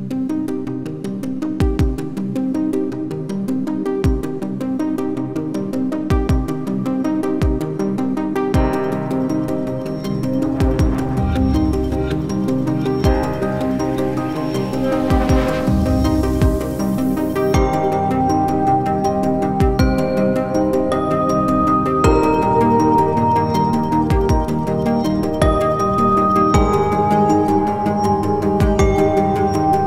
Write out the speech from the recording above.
(no speech)